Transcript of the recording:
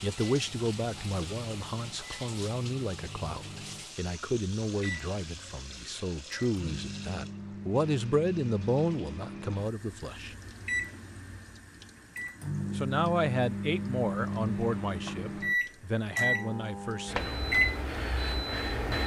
Yet the wish to go back to my wild haunts clung round me like a cloud, and I could in no way drive it from me, so true is it that what is bred in the bone will not come out of the flesh. So now I had 8 more on board my ship than I had when I first set out.